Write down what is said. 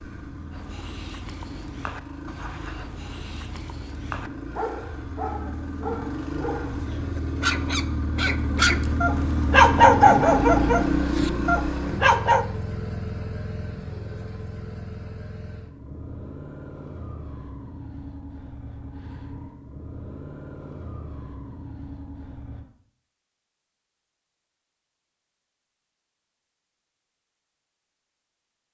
(no speech)